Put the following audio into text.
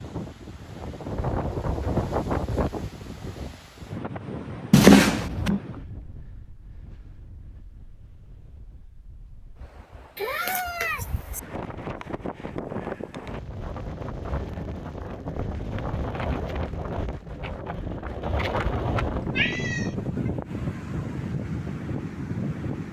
(no speech)